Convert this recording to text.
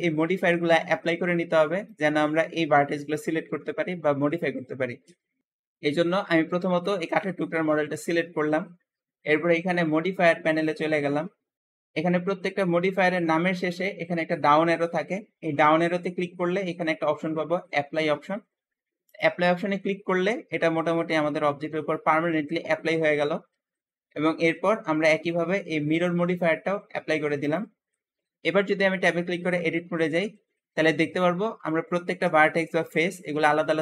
এই মডিফায়ারগুলো অ্যাপ্লাই করে নিতে হবে যেন আমরা এই ভার্টেক্সগুলো সিলেক্ট করতে পারি বা মডিফাই করতে পারি। এই জন্য আমি প্রথমত এই কাঠের টুকরার মডেলটা সিলেক্ট করলাম, এরপরে এখানে মডিফায়ার প্যানেলে চলে গেলাম। এখানে প্রত্যেকটা মডিফায়ারের নামের শেষে এখানে একটা ডাউন অ্যারো থাকে, এই ডাউন অ্যারোতে ক্লিক করলে এখানে একটা অপশন পাবো অ্যাপ্লাই অপশন। অ্যাপ্লাই অপশনে ক্লিক করলে এটা মোটামুটি আমাদের অবজেক্টের উপর পার্মানেন্টলি অ্যাপ্লাই হয়ে গেল। এবং এরপর আমরা একইভাবে এই মিরর মডিফায়ারটাও অ্যাপ্লাই করে দিলাম। এবার যদি আমি ট্যাবে ক্লিক করে এডিট মোডে যাই তাহলে দেখতে পারবো আমরা প্রত্যেকটা ভার্টেক্স বা ফেস এগুলো আলাদা আলাদা